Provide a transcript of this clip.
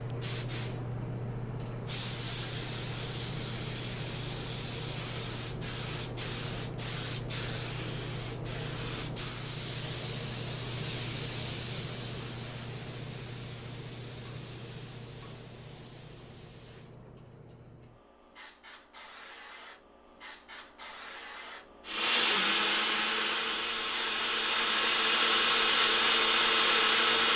(no speech)